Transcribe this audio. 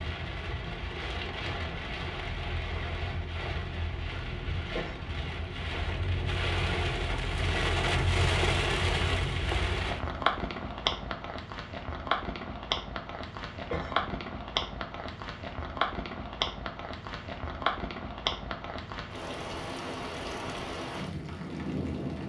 (no speech)